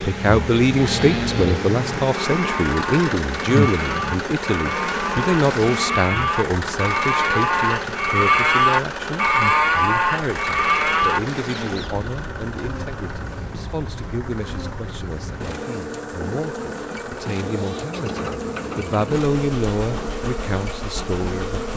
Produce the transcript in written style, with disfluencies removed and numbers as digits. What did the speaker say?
Pick out the leading statesmen of the last half-century in England, Germany, and Italy. Do they not all stand for unselfish, patriotic purpose in their actions and in character, for individual honour and integrity? Response to Gilgamesh's question as to how he, a mortal, attained immortality. The Babylonian Noah recounts the story of a